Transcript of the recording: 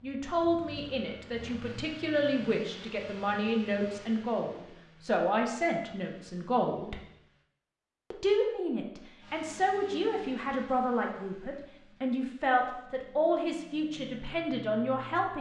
You told me in it that you particularly wished to get the money in notes and gold, so I sent notes and gold. I do mean it, and so would you if you had a brother like Rupert, and you felt that all his future depended on your helping